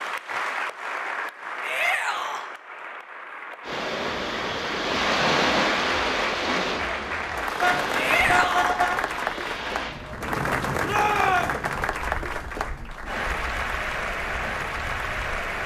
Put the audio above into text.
(no speech)